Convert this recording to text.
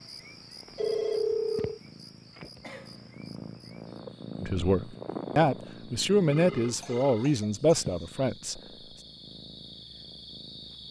His work. That, Monsieur Manette is, for all reasons, best out of France.